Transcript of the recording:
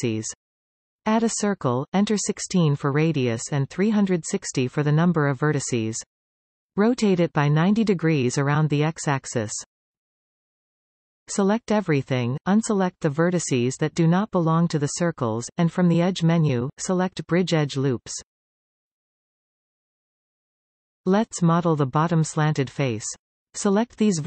axes. Add a circle, enter 16 for radius and 360 for the number of vertices. Rotate it by 90 degrees around the x-axis. Select everything, unselect the vertices that do not belong to the circles, and from the Edge menu, select Bridge Edge Loops. Let's model the bottom slanted face. Select these